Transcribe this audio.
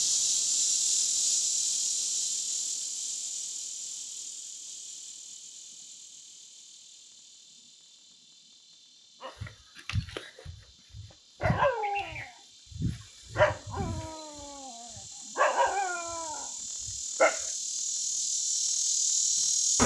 (no speech)